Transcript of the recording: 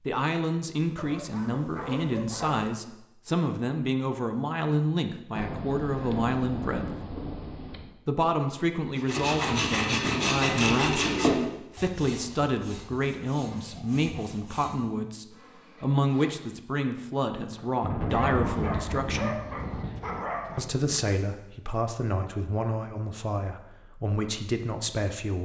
The islands increase in number and in size, some of them being over a mile in length by 1/4 of a mile in breadth. The bottoms frequently resolve themselves into 5 morasses, thickly studded with great elms, maples, and cottonwoods, among which the spring flood has wrought direful destruction. As to the sailor, he passed the night with one eye on the fire, on which he did not spare fuel,